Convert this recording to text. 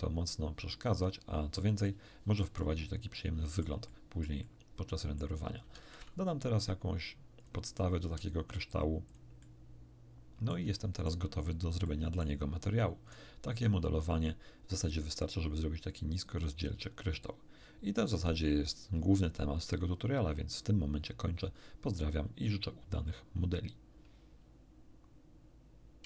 to mocno przeszkadzać, a co więcej, może wprowadzić taki przyjemny wygląd później podczas renderowania. Dodam teraz jakąś podstawę do takiego kryształu. No i jestem teraz gotowy do zrobienia dla niego materiału. Takie modelowanie w zasadzie wystarcza, żeby zrobić taki niskorozdzielczy kryształ. I to w zasadzie jest główny temat z tego tutoriala, więc w tym momencie kończę. Pozdrawiam i życzę udanych modeli.